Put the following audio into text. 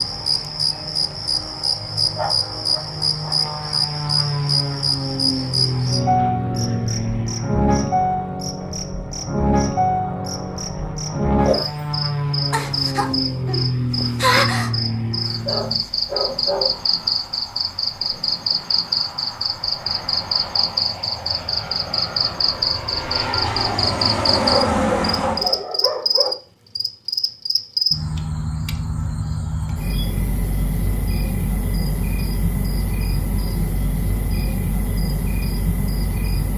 (no speech)